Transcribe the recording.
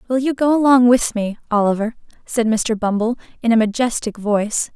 "Will you go along with me, Oliver?" said Mr. Bumble in a majestic voice.